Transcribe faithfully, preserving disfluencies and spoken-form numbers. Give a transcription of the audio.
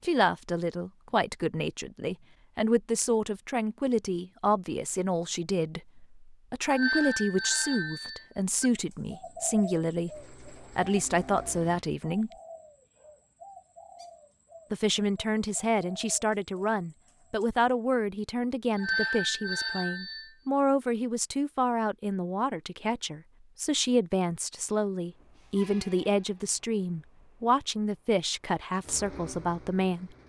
She laughed a little, quite good-naturedly, and with the sort of tranquillity obvious in all she did. A tranquillity which soothed and suited me singularly. At least I thought so that evening. The fisherman turned his head and she started to run, but without a word he turned again to the fish he was playing. Moreover, he was too far out in the water to catch her, so she advanced slowly, even to the edge of the stream, watching the fish cut half circles about the man.